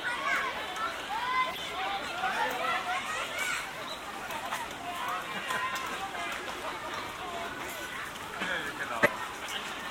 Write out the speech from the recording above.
(no speech)